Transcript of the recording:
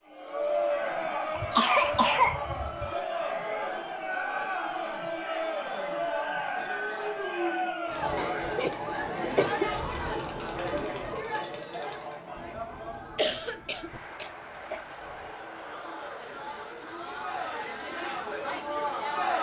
(no speech)